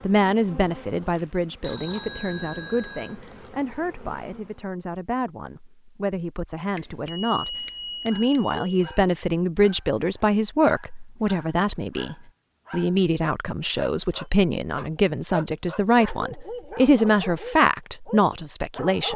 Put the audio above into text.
The man is benefited by the bridge building if it turns out a good thing, and hurt by it if it turns out a bad one, whether he puts a hand to it or not. And meanwhile he is benefiting the bridge builders by his work, whatever that may be. The immediate outcome shows which opinion on a given subject is the right one. It is a matter of fact, not of speculation.